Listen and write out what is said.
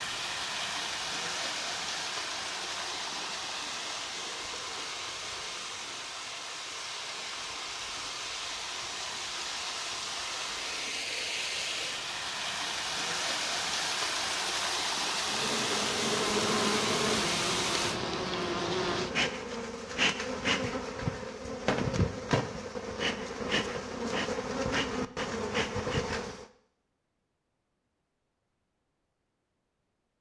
(no speech)